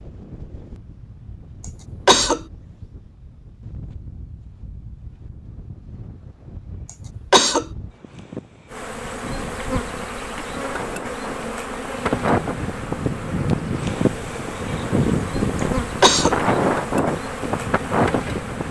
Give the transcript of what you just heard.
(no speech)